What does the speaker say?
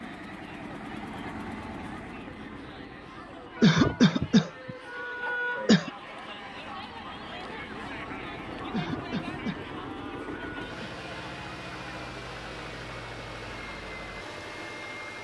(no speech)